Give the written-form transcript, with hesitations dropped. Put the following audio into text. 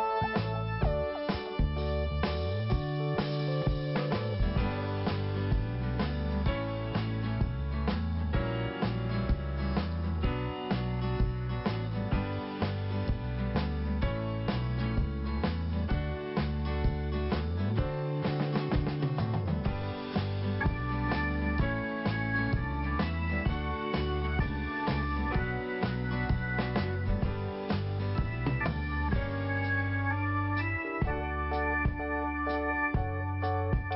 (no speech)